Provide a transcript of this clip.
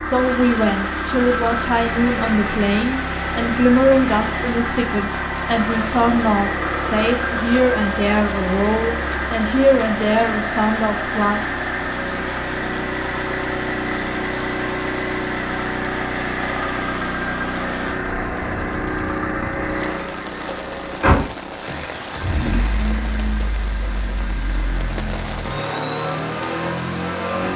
So we went, till it was high noon on the plain, and glimmering dusk in the thicket, and we saw naught, save here and there a roar, and here and there a sound of swat.